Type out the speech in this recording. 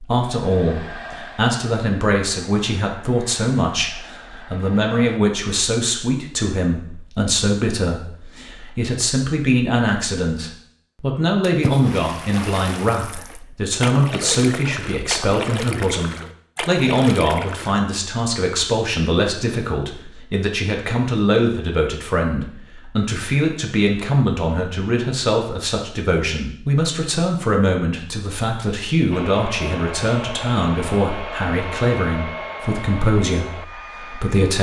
After all, as to that embrace of which he had thought so much, and the memory of which was so sweet to him, and so bitter, it had simply been an accident. But now Lady Ongar, in blind wrath, determined that Sophie should be expelled from her bosom. Lady Ongar would find this task of expulsion the less difficult, in that she had come to loathe her devoted friend, and to feel it to be incumbent on her to rid herself of such devotion. We must return for a moment to the fact that Hugh and Archie had returned to town before Harry Clavering for the composure, but the attempt